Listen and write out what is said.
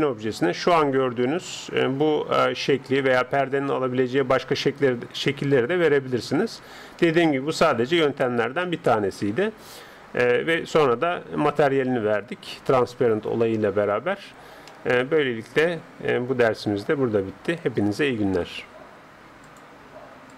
objesine şu an gördüğünüz bu şekli veya perdenin alabileceği başka şekilleri de verebilirsiniz. Dediğim gibi bu sadece yöntemlerden bir tanesiydi. Ve sonra da materyalini verdik. Transparent olayıyla beraber. Böylelikle bu dersimiz de burada bitti. Hepinize iyi günler.